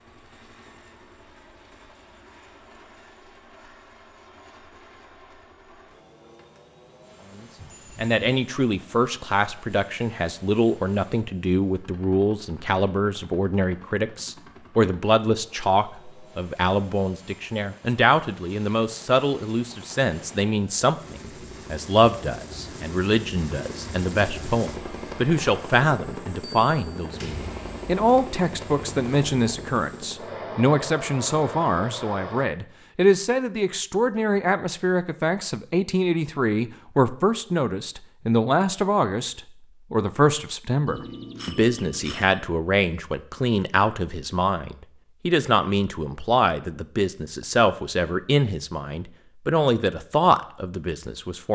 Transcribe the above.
And that any truly first-class production has little or nothing to do with the rules and calibers of ordinary critics, or the bloodless chalk of Allibon's dictionary. Undoubtedly, in the most subtle, elusive sense, they mean something, as love does, and religion does, and the best poem. But who shall fathom and define those meanings? In all textbooks that mention this occurrence, no exception so far, so I've read, it is said that the extraordinary atmospheric effects of 1883 were first noticed in the last of August or the 1st of September. The business he had to arrange went clean out of his mind. He does not mean to imply that the business itself was ever in his mind, but only that a thought of the business was formed.